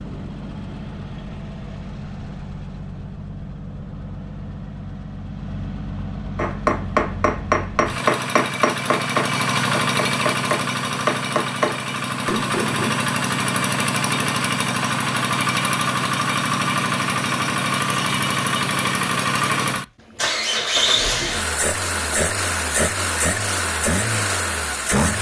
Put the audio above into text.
(no speech)